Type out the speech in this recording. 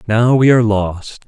Now we are lost.